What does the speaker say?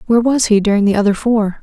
Where was he during the other 4?